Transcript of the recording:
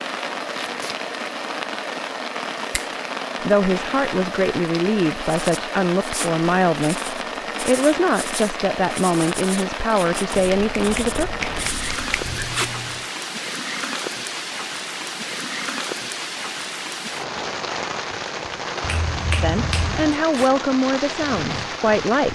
Though his heart was greatly relieved by such unlooked-for mildness, it was not just at that moment in his power to say anything to the purpose. Then, and how welcome were the sounds, quite like